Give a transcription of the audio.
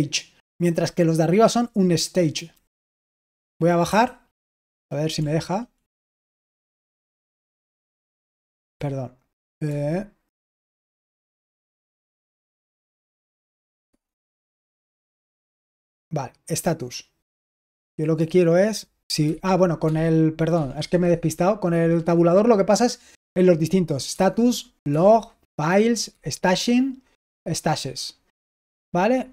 mientras que los de arriba son un stage. Voy a bajar, a ver si me deja. Perdón. Vale, status. Yo lo que quiero es... bueno, con el... Perdón, es que me he despistado. Con el tabulador lo que pasa es en los distintos. Status, log, files, stashing, stashes. ¿Vale?